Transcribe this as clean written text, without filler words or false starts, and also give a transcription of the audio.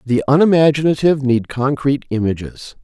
The unimaginative need concrete images.